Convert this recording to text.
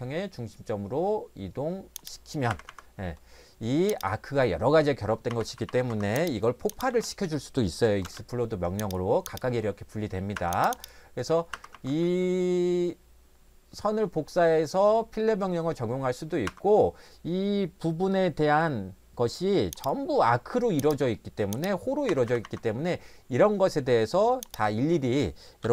평의 중심점으로 이동시키면 이 아크가 여러 가지가 결합된 것이기 때문에 이걸 폭발을 시켜줄 수도 있어요. 익스플로드 명령으로 각각 이렇게 분리됩니다. 그래서 이 선을 복사해서 필렛 명령을 적용할 수도 있고, 이 부분에 대한 것이 전부 아크로 이루어져 있기 때문에, 호로 이루어져 있기 때문에 이런 것에 대해서 다 일일이